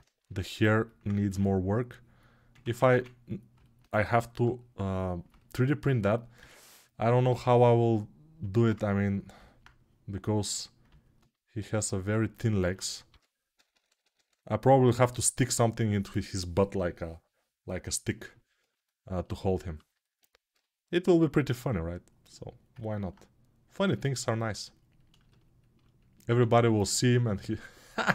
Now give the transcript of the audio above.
The hair needs more work. If I have to 3D print that, I don't know how I will do it. I mean, because he has a very thin legs. I probably have to stick something into his butt like a stick to hold him. It will be pretty funny, right? So why not? Funny things are nice. Everybody will see him and he